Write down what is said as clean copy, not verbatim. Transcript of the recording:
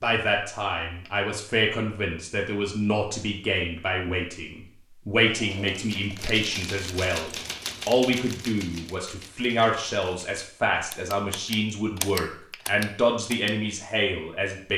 By that time, I was fair convinced that there was naught to be gained by waiting. Waiting made me impatient as well. All we could do was to fling our shells as fast as our machines would work and dodge the enemy's hail as